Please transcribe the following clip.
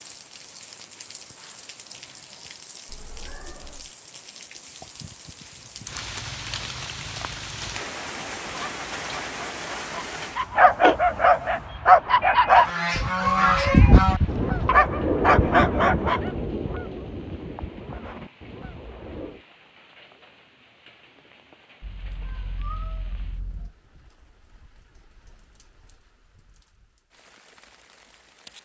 (no speech)